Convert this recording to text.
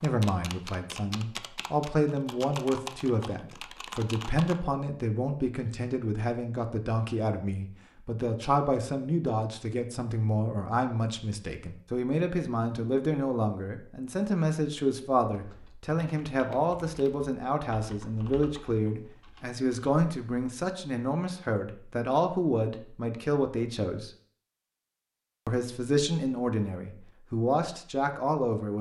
"Never mind," replied Simon. "I'll play them 1 worth 2 of that. For depend upon it, they won't be contented with having got the donkey out of me, but they'll try by some new dodge to get something more, or I'm much mistaken." So he made up his mind to live there no longer, and sent a message to his father, telling him to have all the stables and outhouses in the village cleared, as he was going to bring such an enormous herd that all who would might kill what they chose. For his physician in ordinary, who washed Jack all over,